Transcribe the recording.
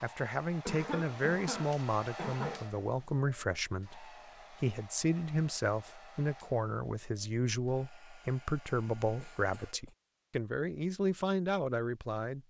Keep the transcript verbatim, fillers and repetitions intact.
After having taken a very small modicum of the welcome refreshment, he had seated himself in a corner with his usual imperturbable gravity. "You can very easily find out," I replied.